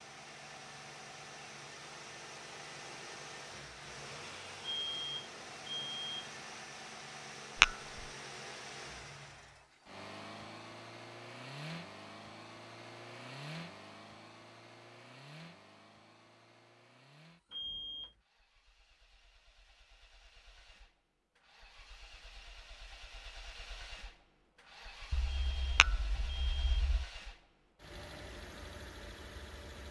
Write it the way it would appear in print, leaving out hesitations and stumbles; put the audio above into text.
(no speech)